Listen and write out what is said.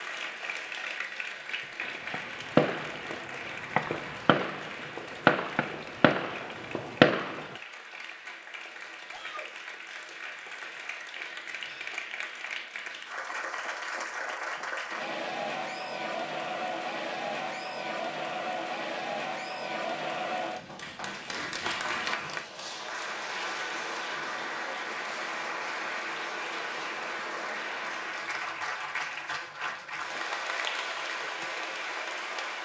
(no speech)